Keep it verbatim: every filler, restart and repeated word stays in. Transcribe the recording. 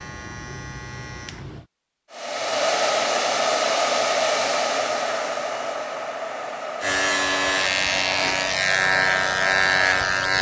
(no speech)